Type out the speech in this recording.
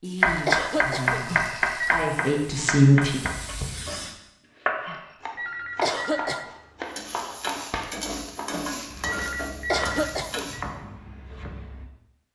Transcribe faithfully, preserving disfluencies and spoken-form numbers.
I hate to see repeat.